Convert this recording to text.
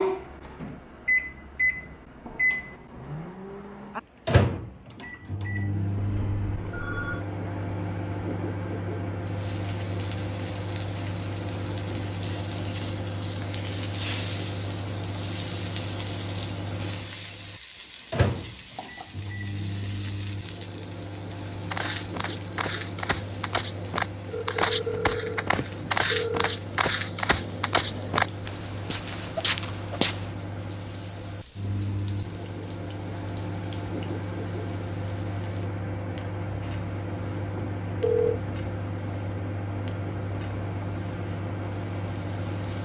(no speech)